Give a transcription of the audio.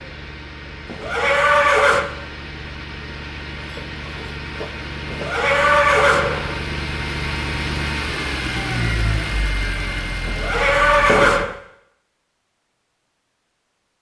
(no speech)